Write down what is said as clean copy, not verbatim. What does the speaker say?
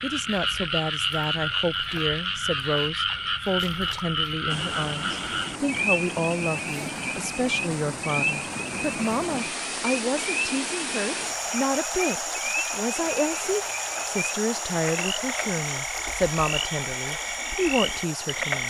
"It is not so bad as that, I hope, dear," said Rose, folding her tenderly in her arms. "Think how we all love you, especially your father." "But, Mama, I wasn't teasing her, not a bit. Was I, Elsie?" "Sister is tired with her journey," said Mama tenderly. "We won't tease her tonight.